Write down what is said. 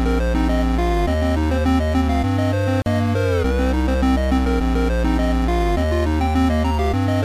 (no speech)